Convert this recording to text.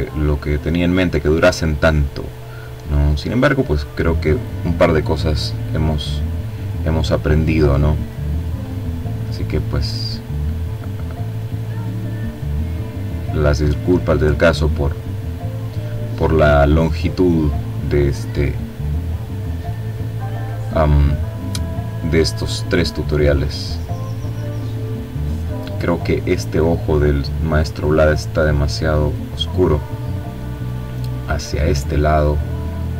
lo que tenía en mente, que durasen tanto, ¿no? Sin embargo, pues creo que un par de cosas hemos aprendido, ¿no? Así que pues las disculpas del caso por la longitud de estos 3 tutoriales. Creo que este ojo del maestro Vlad está demasiado oscuro hacia este lado.